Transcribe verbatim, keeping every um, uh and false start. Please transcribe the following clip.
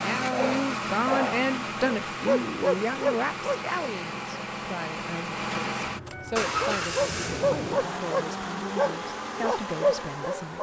Now he's gone and done a few young rapscallions, cried Iron Face. So excited was he that he forgot all his past griefs, and got to go to spend the summer.